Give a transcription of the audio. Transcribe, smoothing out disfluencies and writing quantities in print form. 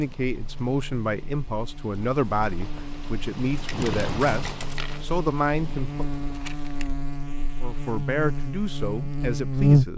communicate its motion by impulse to another body which it meets with at rest, so the mind can forbear to do so as it pleases.